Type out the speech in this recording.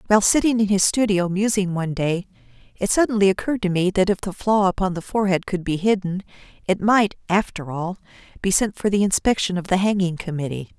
While sitting in his studio musing one day, it suddenly occurred to me that if the flaw upon the forehead could be hidden, it might, after all, be sent for the inspection of the hanging committee.